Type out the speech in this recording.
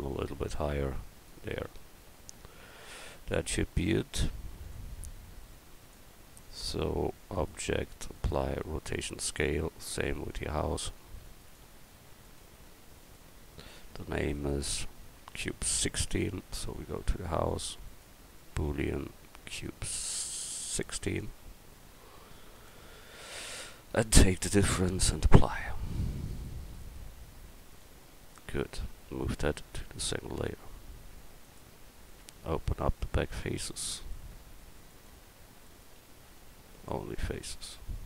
a little bit higher there. That should be it. So object, apply rotation scale, same with the house. The name is cube 16, so we go to the house, boolean cube 16, and take the difference and apply. Good. Move that to the second layer. Open up the back faces. Only faces.